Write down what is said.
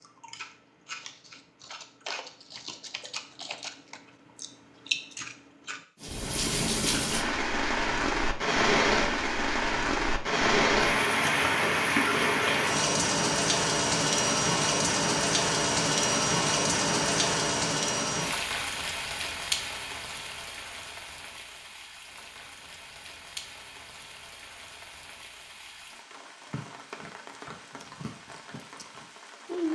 (no speech)